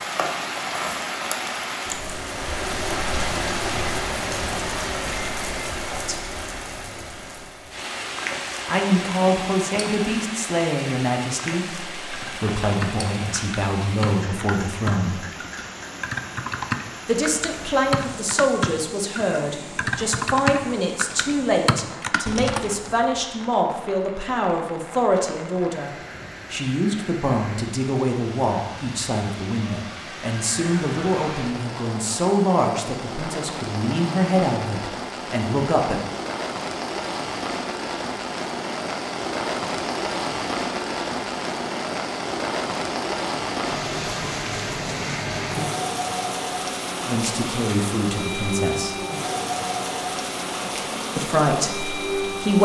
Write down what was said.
I am called Jose the Beast Slayer, Your Majesty, replied the boy as he bowed low before the throne. The distant clank of the soldiers was heard, just 5 minutes too late to make this vanished mob feel the power of authority and order. She used the bone to dig away the wall each side of the window, and soon the little opening had grown so large that the princess could lean her head out of it and look up at it. To carry food to the princess. The fright.